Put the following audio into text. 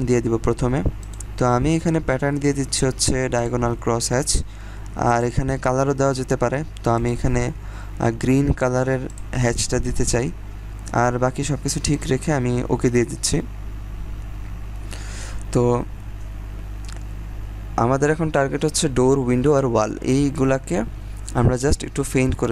দিয়ে দিব প্রথমে। তো আমি এখানে প্যাটার্ন দিয়ে দিচ্ছি হচ্ছে ডায়াগোনাল ক্রস হ্যাচ, আর এখানে কালারও দেওয়া যেতে পারে। তো আমি এখানে গ্রিন কালারের হ্যাচটা দিতে চাই, আর বাকি সব কিছু ঠিক রেখে আমি ওকে দিয়ে দিচ্ছি। তো আমাদের এখন টার্গেট হচ্ছে ডোর, উইন্ডো আর ওয়াল, এইগুলাকে আমরা জাস্ট একটু ফেইন্ট করে